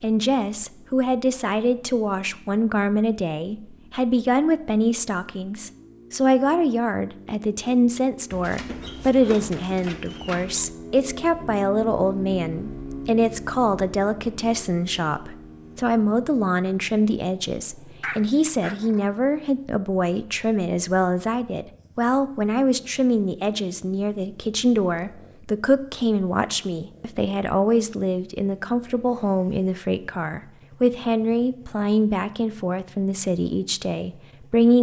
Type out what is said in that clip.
and Jess, who had decided to wash one garment a day, had begun with penny stockings. So I got a yard at the 10-cent store, but it isn't hemmed, of course. It's kept by a little old man, and it's called a delicatessen shop. So I mowed the lawn and trimmed the edges, and he said he never had a boy trim it as well as I did. Well, when I was trimming the edges near the kitchen door, the cook came and watched me if they had always lived in the comfortable home in the freight car, with Henry plying back and forth from the city each day, bringing